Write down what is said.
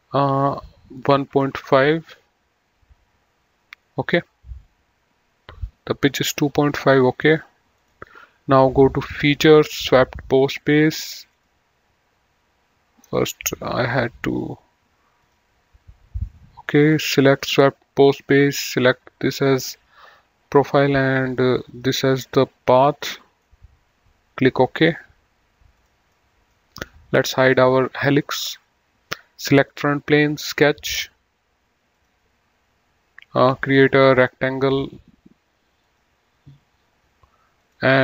1.5. okay, the pitch is 2.5. okay, now go to features, swapped bow space. First I had to select swapped bow space, select this as profile and this as the path, click OK. Let's hide our helix, select front plane, sketch, create a rectangle